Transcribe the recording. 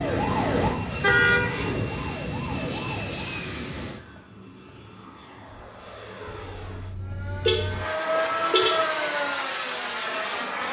(no speech)